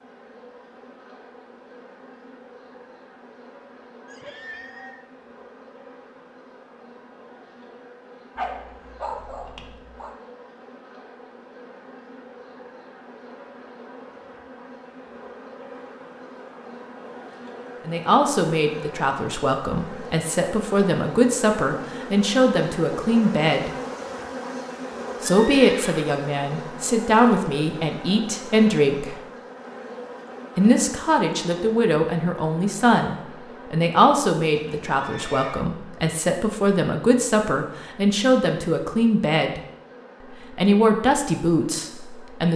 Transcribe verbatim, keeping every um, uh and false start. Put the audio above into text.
And they also made the travelers welcome, and set before them a good supper, and showed them to a clean bed. "So be it," said the young man. "Sit down with me, and eat and drink." In this cottage lived a widow and her only son, and they also made the travelers welcome, and set before them a good supper, and showed them to a clean bed. And he wore dusty boots,